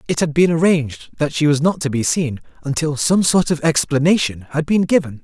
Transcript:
It had been arranged that she was not to be seen until some sort of explanation had been given.